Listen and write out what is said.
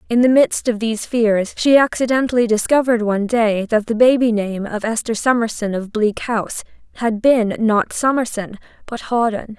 In the midst of these fears, she accidentally discovered one day that the baby name of Esther Summerson of Bleak House had been not Summerson, but Hawdon.